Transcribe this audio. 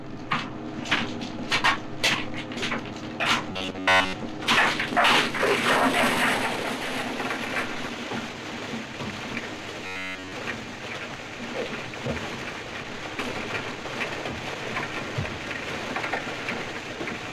(no speech)